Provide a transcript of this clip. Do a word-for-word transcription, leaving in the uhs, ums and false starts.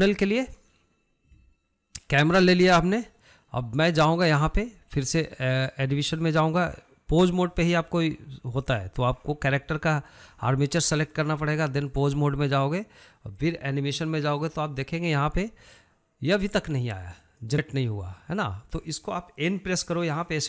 के लिए कैमरा ले लिया हमने। अब मैं जाऊंगा यहाँ पे, फिर से एनिमेशन में जाऊंगा। पोज मोड पे ही आपको होता है, तो आपको कैरेक्टर का आर्मेचर सेलेक्ट करना पड़ेगा, देन पोज मोड में जाओगे और फिर एनिमेशन में जाओगे तो आप देखेंगे यहाँ पे ये अभी तक नहीं आया, जनरेट नहीं हुआ है ना। तो इसको आप एन प्रेस करो, यहाँ पे